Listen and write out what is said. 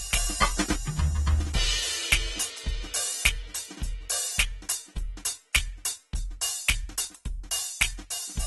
(no speech)